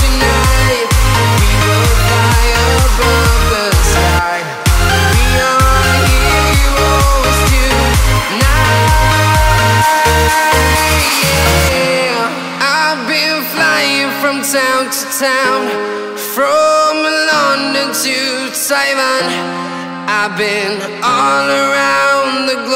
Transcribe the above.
Town to town, from London to Taiwan, I've been all around the globe.